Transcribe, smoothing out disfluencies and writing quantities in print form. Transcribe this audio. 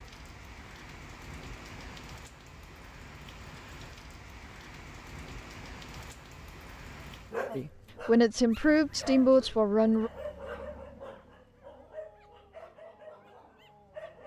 When it's improved, steamboats will run